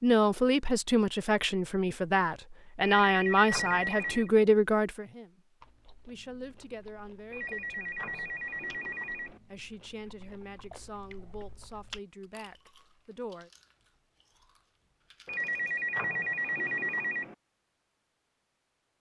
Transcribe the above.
No, Philippe has too much affection for me for that, and I, on my side, have too great a regard for him. We shall live together on very good terms. As she chanted her magic song, the bolt softly drew back. The door...